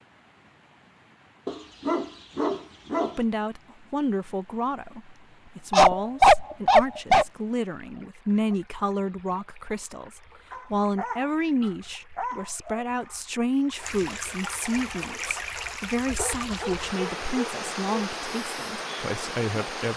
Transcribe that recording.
opened out a wonderful grotto, its walls and arches glittering with many-colored rock crystals, while in every niche were spread out strange fruits and sweetmeats, the very sight of which made the princess long to taste them. Place I have